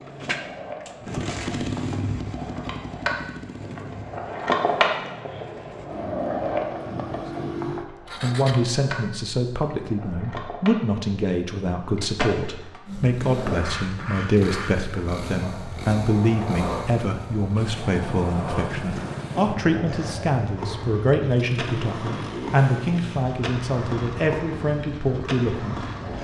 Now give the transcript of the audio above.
And one whose sentiments are so publicly known would not engage without good support. May God bless you, my dearest, best beloved Emma, and believe me, ever your most faithful and affectionate. Our treatment is scandalous for a great nation to put up with, and the King's flag is insulted at every friendly port we look at.